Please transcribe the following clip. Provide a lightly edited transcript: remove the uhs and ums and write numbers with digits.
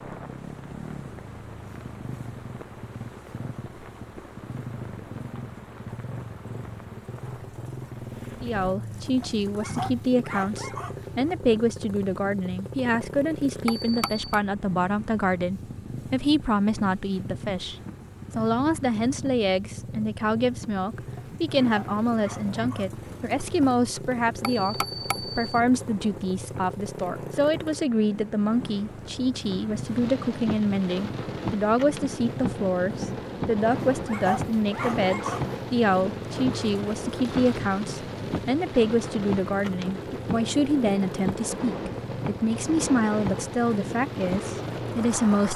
Yowl, Chi-Chi was to keep the accounts, and the pig was to do the gardening. He asked couldn't he sleep in the fish pond at the bottom of the garden if he promised not to eat the fish. So long as the hens lay eggs and the cow gives milk, we can have omelets and junket. For Eskimos, perhaps the ox performs the duties of the store. So it was agreed that the monkey, Chi-Chi, was to do the cooking and mending, the dog was to sweep the floors, the duck was to dust and make the beds, the owl, Chi-Chi, was to keep the accounts, and the pig was to do the gardening. Why should he then attempt to speak? It makes me smile, but still the fact is, it is a most